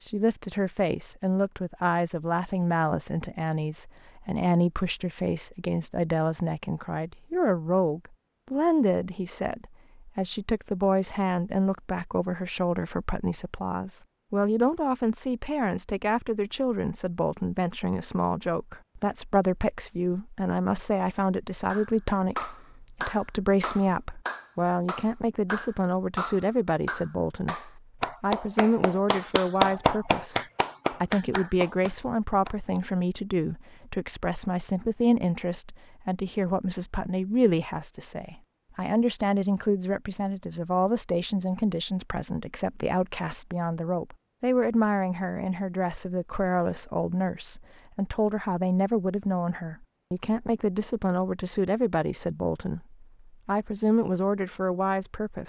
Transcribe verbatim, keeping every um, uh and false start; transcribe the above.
She lifted her face and looked with eyes of laughing malice into Annie's, and Annie pushed her face against Idella's neck and cried, "You're a rogue!" "Splendid!" he said, as she took the boy's hand and looked back over her shoulder for Putney's applause. "Well, you don't often see parents take after their children," said Bolton, venturing a small joke. "That's Brother Peck's view, and I must say I found it decidedly tonic. It helped to brace me up." "Well, you can't make the discipline over to suit everybody," said Bolton. "I presume it was ordered for a wise purpose. I think it would be a graceful and proper thing for me to do, to express my sympathy and interest, and to hear what Missus Putney really has to say. I understand it includes representatives of all the stations and conditions present, except the outcasts beyond the rope." They were admiring her in her dress of the querulous old nurse, and told her how they never would have known her. "You can't make the discipline over to suit everybody," said Bolton. "I presume it was ordered for a wise purpose.